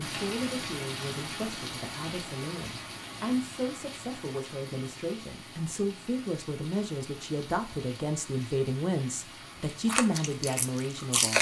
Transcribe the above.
School of the Field was entrusted to the abbess alone, and so successful was her administration, and so vigorous were the measures which she adopted against the invading winds, that she commanded the admiration of all.